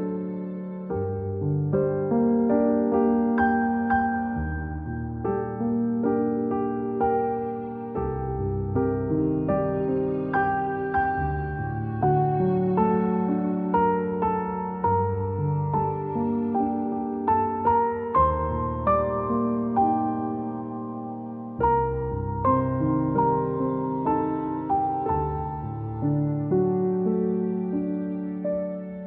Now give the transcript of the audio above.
(no speech)